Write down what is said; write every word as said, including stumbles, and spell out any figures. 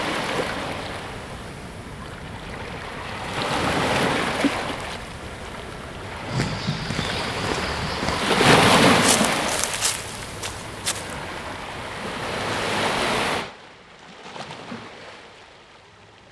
(no speech)